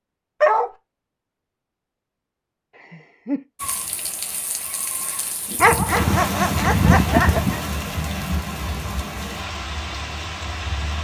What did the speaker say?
(no speech)